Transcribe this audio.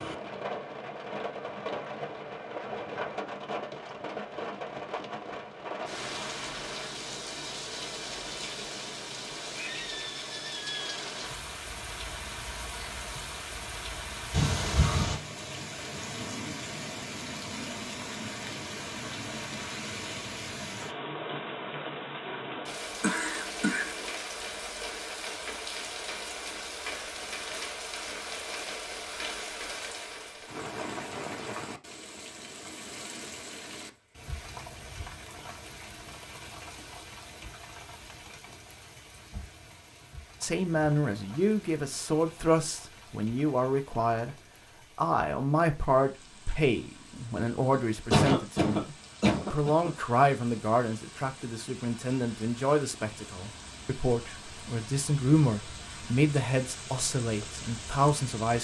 Same manner as you give a sword thrust when you are required, I, on my part, pay when an order is presented to me. A prolonged cry from the gardens attracted the superintendent to enjoy the spectacle. Report, or a distant rumor, made the heads oscillate and thousands of eyes